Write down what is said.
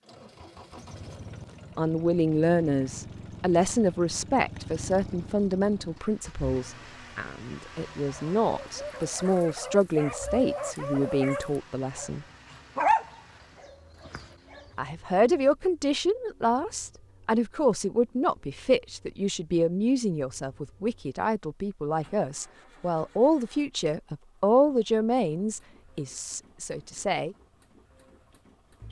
Unwilling learners, a lesson of respect for certain fundamental principles, and it was not the small struggling states who were being taught the lesson. I have heard of your condition at last, and of course it would not be fit that you should be amusing yourself with wicked idle people like us, while all the future of all the Germains is, so to say,